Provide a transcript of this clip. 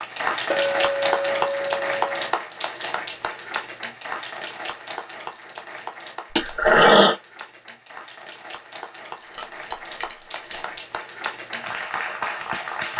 (no speech)